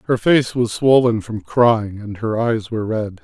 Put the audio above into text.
Her face was swollen from crying, and her eyes were red.